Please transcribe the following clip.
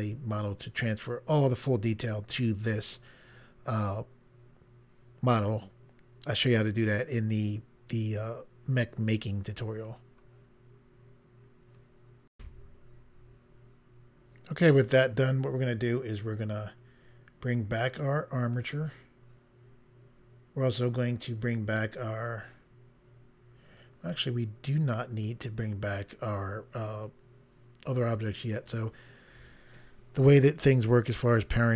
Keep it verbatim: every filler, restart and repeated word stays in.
model to transfer all the full detail to this uh, model. I'll show you how to do that in the, the uh, mech making tutorial. Okay, with that done, what we're going to do is we're going to bring back our armature. We're also going to bring back our, actually we do not need to bring back our uh, other objects yet. So the way that things work as far as parent